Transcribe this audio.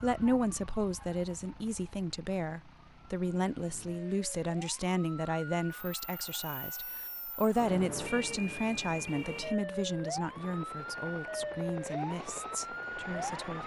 Let no one suppose that it is an easy thing to bear, the relentlessly lucid understanding that I then first exercised, or that in its first enfranchisement the timid vision does not yearn for its old screens and mists, Teresa told